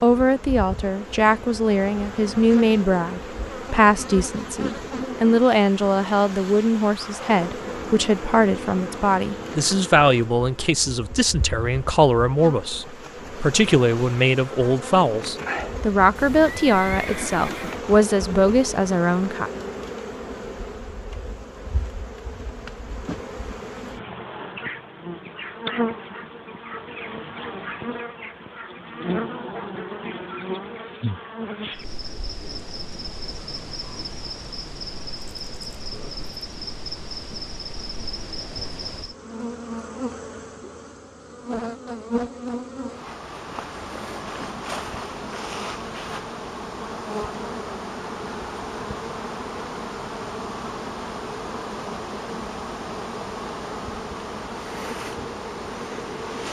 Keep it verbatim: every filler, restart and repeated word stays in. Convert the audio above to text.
Over at the altar, Jack was leering at his new-made bride, past decency, and little Angela held the wooden horse's head, which had parted from its body. This is valuable in cases of dysentery and cholera morbus, particularly when made of old fowls. The rocker-built tiara itself was as bogus as our own cut.